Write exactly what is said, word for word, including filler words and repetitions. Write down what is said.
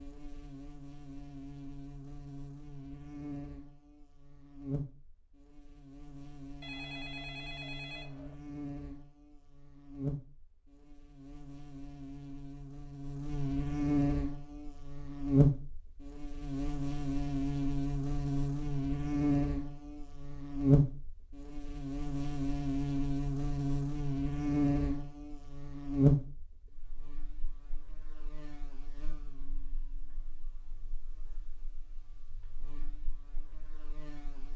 (no speech)